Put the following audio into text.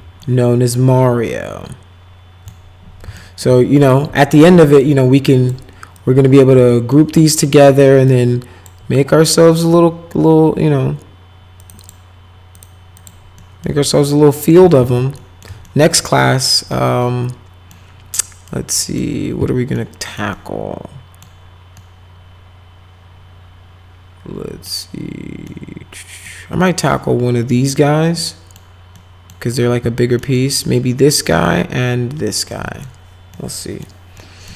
known as Mario. So, you know, at the end of it, you know, we're going to be able to group these together and then make ourselves a little, you know, make ourselves a little field of them. Next class, let's see, what are we going to tackle? Let's see. I might tackle one of these guys because they're like a bigger piece. Maybe this guy and this guy. We'll see.